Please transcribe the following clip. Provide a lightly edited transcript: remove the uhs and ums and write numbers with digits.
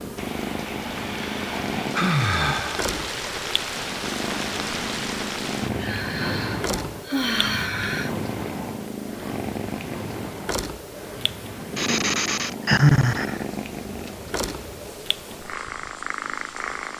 (no speech)